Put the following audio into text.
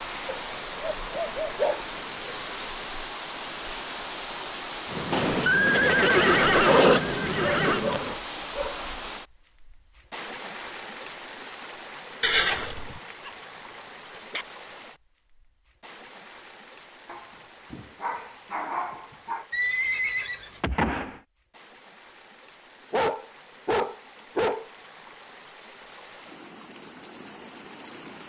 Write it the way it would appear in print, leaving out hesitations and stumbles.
(no speech)